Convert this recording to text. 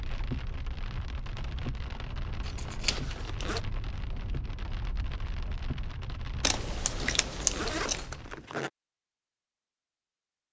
(no speech)